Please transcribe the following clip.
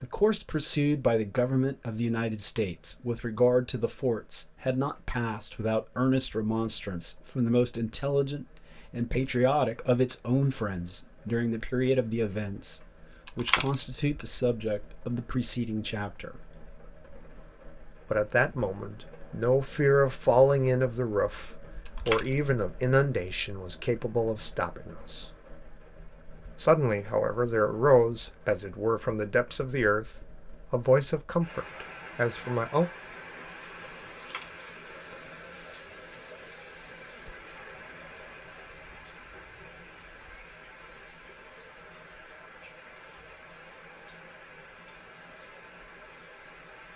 The course pursued by the government of the United States with regard to the forts had not passed without earnest remonstrance from the most intelligent and patriotic of its own friends during the period of the events which constitute the subject of the preceding chapter. But at that moment no fear of falling in of the roof, or even of inundation, was capable of stopping us. Suddenly, however, there arose, as it were from the depths of the earth, a voice of comfort, as from my uncle.